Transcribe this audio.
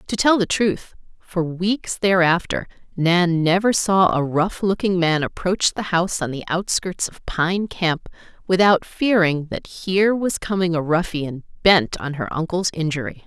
To tell the truth, for weeks thereafter, Nan never saw a rough-looking man approach the house on the outskirts of Pine Camp without fearing that here was coming a ruffian bent on her uncle's injury.